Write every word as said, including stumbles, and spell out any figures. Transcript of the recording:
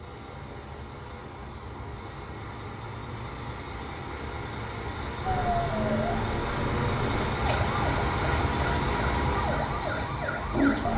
(no speech)